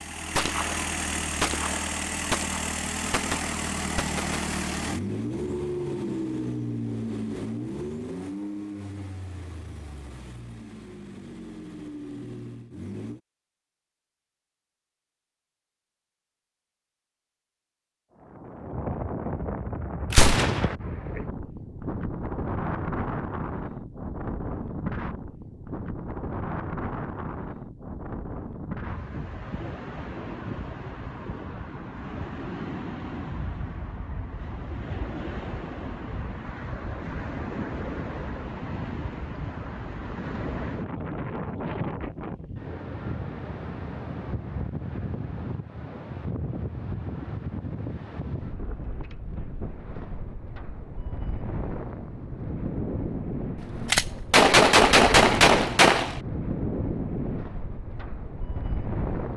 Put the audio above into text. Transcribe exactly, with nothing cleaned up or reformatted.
(no speech)